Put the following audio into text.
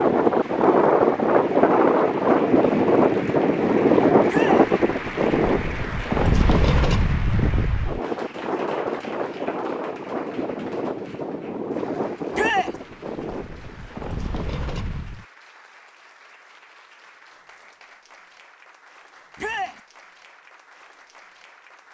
(no speech)